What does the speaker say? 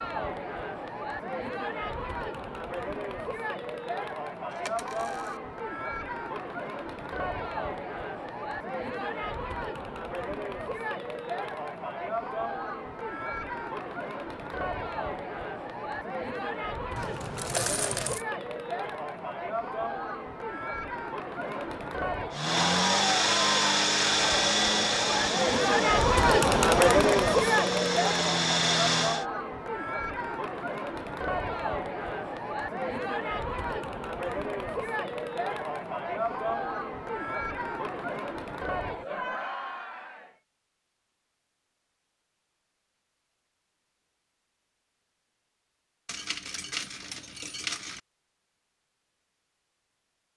(no speech)